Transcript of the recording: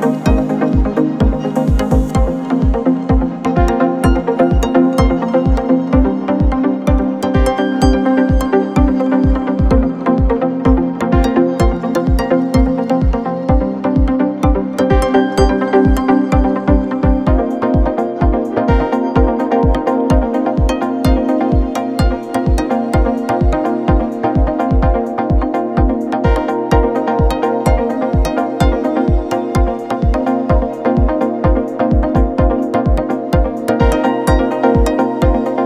(no speech)